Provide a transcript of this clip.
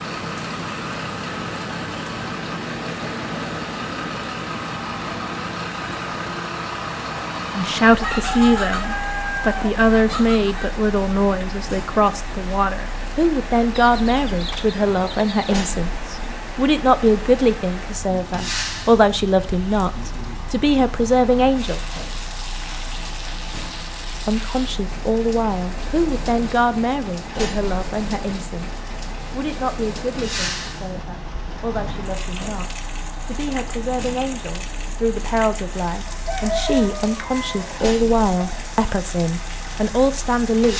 I shouted to see them, but the others made but little noise as they crossed the water. Who would then guard Mary with her love and her innocence? Would it not be a goodly thing to serve her, although she loved him not, to be her preserving angel? Unconscious all the while, who would then guard Mary with her love and her innocence? Would it not be a goodly thing to serve her, although she loved him not, to be her preserving angel through the perils of life, and she, unconscious all the while, weapons him, and all stand aloof